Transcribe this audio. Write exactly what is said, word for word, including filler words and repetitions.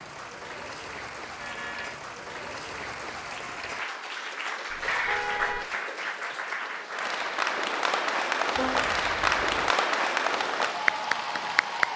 (no speech)